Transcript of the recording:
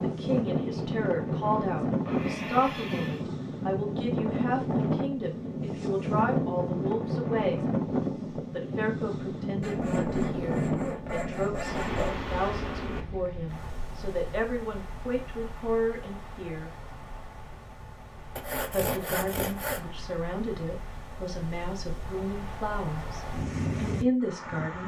The king in his terror called out, "Stop the woman! I will give you half my kingdom if you will drive all the wolves away." But Ferko pretended not to hear, and drove several thousands before him, so that everyone quaked with horror and fear. But the garden which surrounded it was a mass of blooming flowers, and in this garden